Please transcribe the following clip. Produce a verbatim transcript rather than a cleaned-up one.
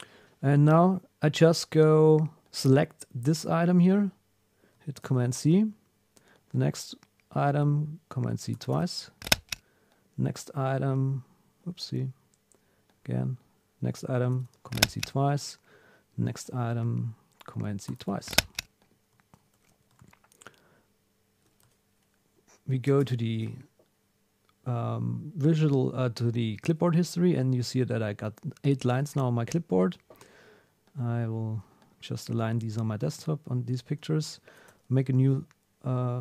And now I just go select this item here, hit Command C, the next item, Command C twice, next item, oopsie, again, next item, Command C twice, next item, Command C twice. We go to the um, visual, uh, to the clipboard history, and you see that I got eight lines now on my clipboard. I will just align these on my desktop on these pictures, make a new uh,